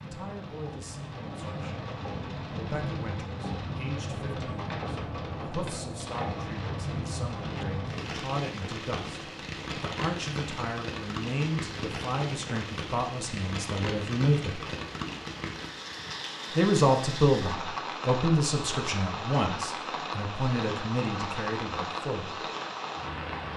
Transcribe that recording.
Retired Royal Seaports Rebecca Winters, aged 50 years. The hoofs of stock treaters in the summer period trod it into dust. The arch of the tire remained to defy the strength of thoughtless hands that would have removed it. They resolved to build one, opened the subscription at once, and appointed a committee to carry the work forward.